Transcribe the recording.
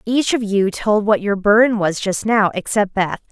Each of you told what your burden was just now except Beth.